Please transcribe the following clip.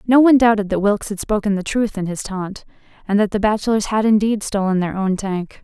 No one doubted that Wilkes had spoken the truth in his taunt, and that the bachelors had indeed stolen their own tank.